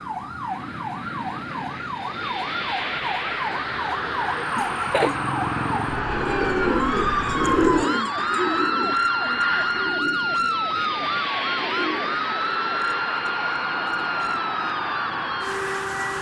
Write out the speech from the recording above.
(no speech)